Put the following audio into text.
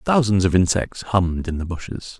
Thousands of insects hummed in the bushes.